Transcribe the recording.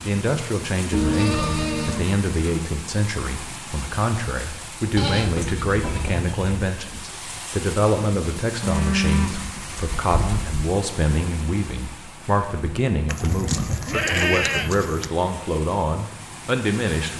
The industrial changes in England at the end of the 18th century, on the contrary, were due mainly to great mechanical inventions. The development of the textile machines for cotton and wool spinning and weaving marked the beginning of the movement, and the western rivers long flowed on, undiminished